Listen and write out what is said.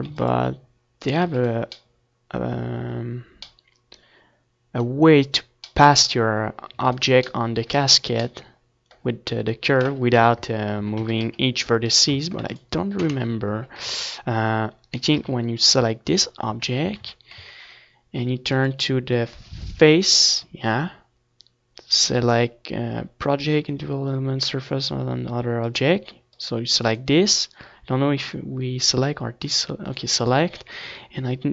but they have a way to pass your object on the casket with the curve without moving each vertices, but I don't remember. I think when you select this object and you turn to the face, yeah, select project, individual element, surface on other object. So you select this. I don't know if we select or select, and I